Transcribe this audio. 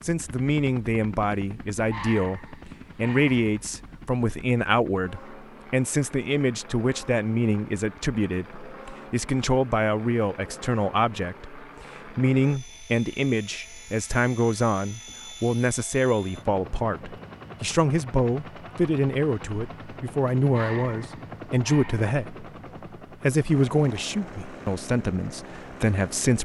since the meaning they embody is ideal and radiates from within outward, and since the image to which that meaning is attributed is controlled by a real external object, meaning and image, as time goes on, will necessarily fall apart. He strung his bow, fitted an arrow to it before I knew where I was, and drew it to the head, as if he was going to shoot me. Those sentiments then have since